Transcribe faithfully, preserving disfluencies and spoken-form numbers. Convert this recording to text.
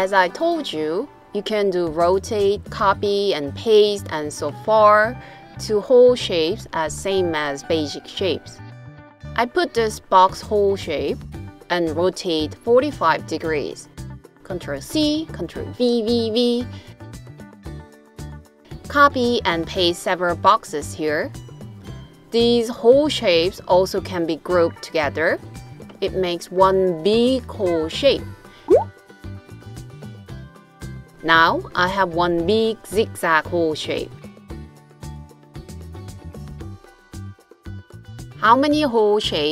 As I told you, you can do rotate, copy and paste and so forth to hole shapes as same as basic shapes. I put this box hole shape and rotate forty-five degrees. Control C, Control V, V, V. Copy and paste several boxes here. These hole shapes also can be grouped together. It makes one big hole shape. Now I have one big zigzag hole shape. How many hole shapes